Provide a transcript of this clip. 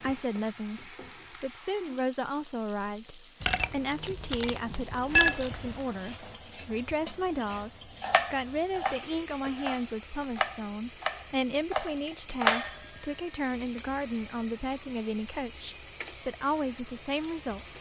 I said nothing, but soon Rosa also arrived, and after tea I put all my books in order, redressed my dolls, got rid of the ink on my hands with pumice stone, and in between each task took a turn in the garden on the passing of any coach, but always with the same result.